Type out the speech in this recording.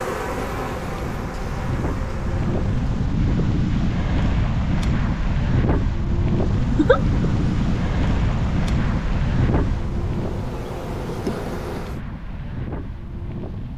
(no speech)